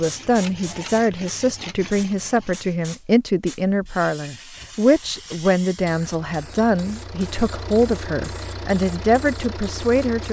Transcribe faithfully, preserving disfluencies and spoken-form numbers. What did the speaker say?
was done, he desired his sister to bring his supper to him into the inner parlour. Which when the damsel had done, he took hold of her, and endeavoured to persuade her to